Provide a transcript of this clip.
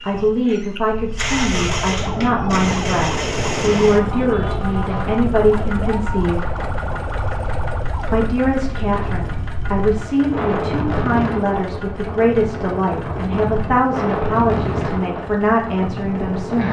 I believe if I could see you, I should not mind the rest, for you are dearer to me than anybody can conceive. My dearest Catherine, I received your 2 kind letters with the greatest delight, and have 1,000 apologies to make for not answering them sooner.